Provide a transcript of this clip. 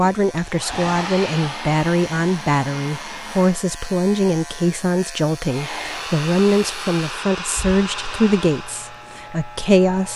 Squadron after squadron and battery on battery, horses plunging and caissons jolting. The remnants from the front surged through the gates. A chaos